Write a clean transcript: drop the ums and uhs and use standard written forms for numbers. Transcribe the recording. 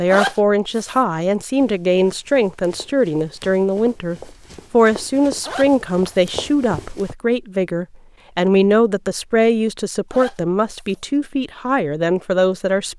They are 4 inches high and seem to gain strength and sturdiness during the winter, for as soon as spring comes they shoot up with great vigor, and we know that the spray used to support them must be 2 feet higher than for those that are